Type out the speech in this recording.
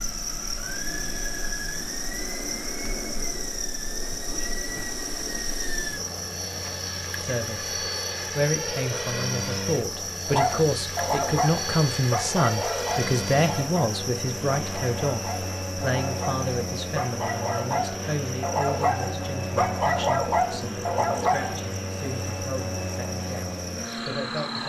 Service. Where it came from I never thought, but of course it could not come from the sun, because there he was with his bright coat off, playing the father of his family on the most homely, older, most gentleman fashion oxen that had scratching through the cold and second down, so they felt